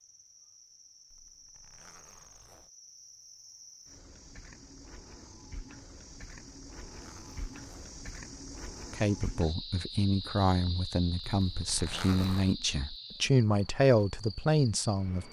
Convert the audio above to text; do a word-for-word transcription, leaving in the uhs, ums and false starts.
Capable of any crime within the compass of human nature. Tune my tale to the plain song of